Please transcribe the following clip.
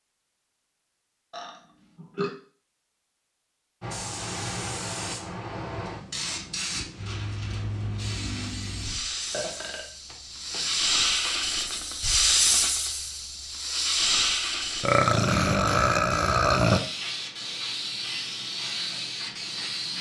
(no speech)